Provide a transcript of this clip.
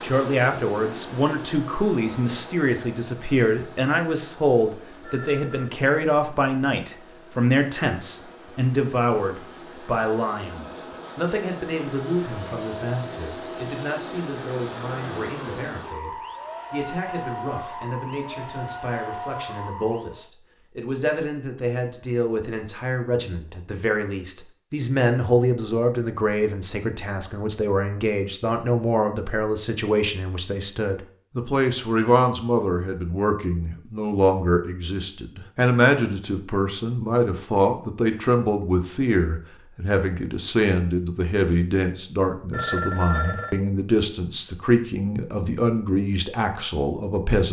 Shortly afterwards, 1 or 2 coolies mysteriously disappeared, and I was told that they had been carried off by night from their tents and devoured by lions. Nothing had been able to move him from this attitude. It did not seem as though his mind were in the barricade. The attack had been rough and of a nature to inspire reflection in the boldest. It was evident that they had to deal with an entire regiment at the very least. These men, wholly absorbed in the grave and sacred task in which they were engaged, thought no more of the perilous situation in which they stood. The place where Yvonne's mother had been working no longer existed. An imaginative person might have thought that they trembled with fear at having to descend into the heavy, dense darkness of the mine. In the distance, the creaking of the ungreased axle of a peasant